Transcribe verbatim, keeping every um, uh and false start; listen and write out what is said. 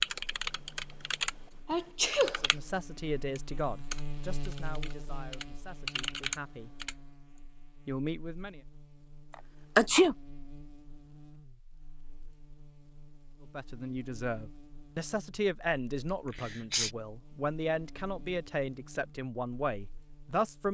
Of necessity adheres to God, just as now we desire of necessity to be happy. You will meet with many Achoo! better than you deserve. Necessity of end is not repugnant to the will, when the end cannot be attained except in one way. Thus, from